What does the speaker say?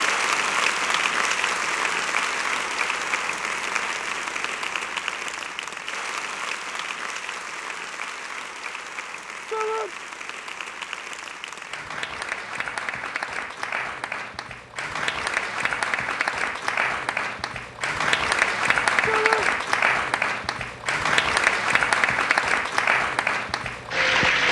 (no speech)